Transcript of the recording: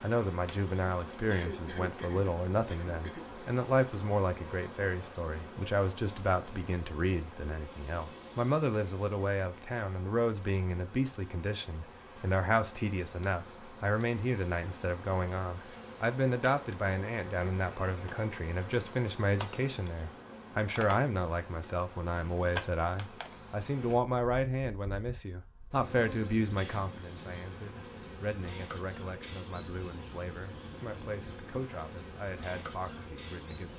I know that my juvenile experiences went for little or nothing then, and that life was more like a great fairy story, which I was just about to begin to read, than anything else. My mother lives a little way out of town, and the roads being in a beastly condition, and our house tedious enough, I remained here tonight instead of going on. I've been adopted by an aunt down in that part of the country, and have just finished my education there. I'm sure I am not like myself when I am away, said I. I seem to want my right hand when I miss you. Not fair to abuse my confidence, I answered, reddening at the recollection of my blue enslaver. To my place at the coach office I had had box seat written against